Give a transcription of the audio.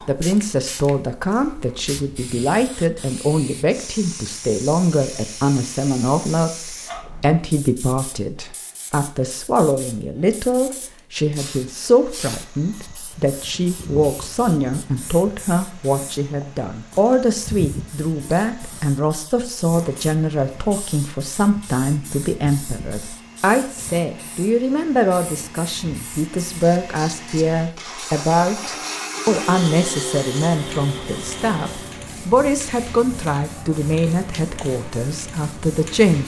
The princess told the Count that she would be delighted and only begged him to stay longer at Anna Semyonovna's, and he departed. After swallowing a little, she had been so frightened that she woke Sonia and told her what she had done. All the suite drew back, and Rostov saw the general talking for some time to the Emperor. "I say, do you remember our discussion in Petersburg?" asked Pierre, "about all unnecessary men from the staff?" Boris had contrived to remain at headquarters after the change.